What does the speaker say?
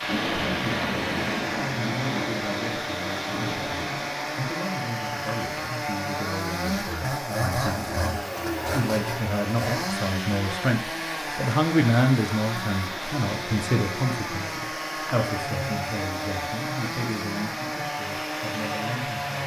Not exercise more strength, but the hungry man does not and cannot consider consequences. Health is self-control, exactly.